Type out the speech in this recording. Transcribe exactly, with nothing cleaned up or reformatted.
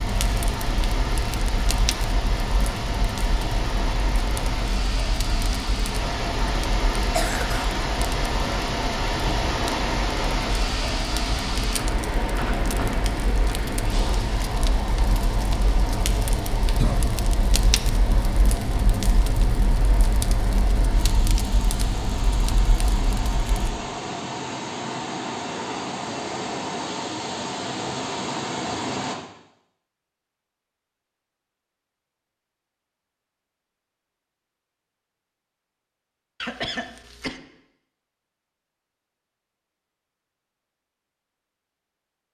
(no speech)